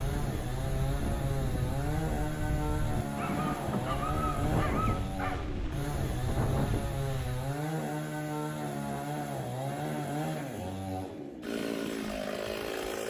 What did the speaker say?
(no speech)